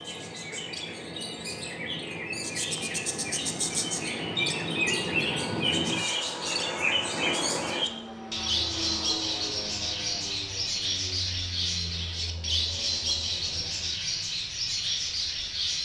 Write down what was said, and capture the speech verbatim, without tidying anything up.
(no speech)